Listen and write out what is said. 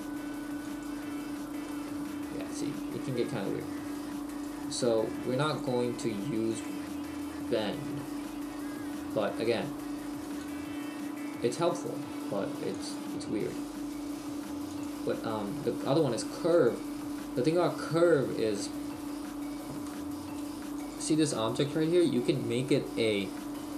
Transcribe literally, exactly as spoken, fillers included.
Yeah, see, it can get kind of weird. So we're not going to use bend, but again, it's helpful, but it's it's weird. But um, the other one is curve. The thing about curve is, see this object right here? You can make it a